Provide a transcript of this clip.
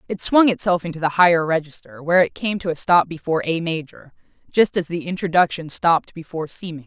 It swung itself into the higher register, where it came to a stop before A major, just as the introduction stopped before C major.